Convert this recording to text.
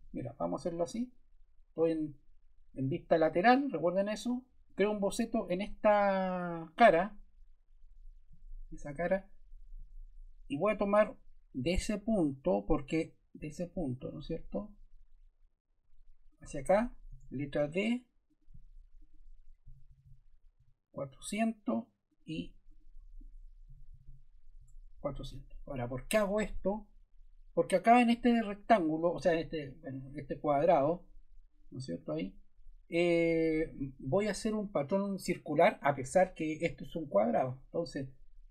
Mira, vamos a hacerlo así. Estoy en vista lateral, recuerden eso. Creo un boceto en esta cara. Esa cara. Y voy a tomar de ese punto, porque de ese punto, ¿no es cierto? Hacia acá, letra D, 400 y 400. Ahora, ¿por qué hago esto? Porque acá en este rectángulo, o sea, en este cuadrado, ¿no es cierto? Ahí, voy a hacer un patrón circular, a pesar que esto es un cuadrado. Entonces,